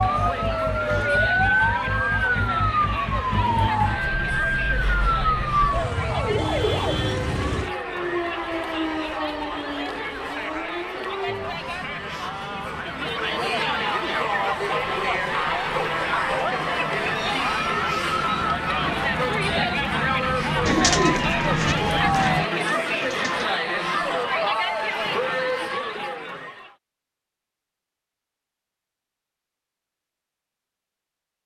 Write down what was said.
(no speech)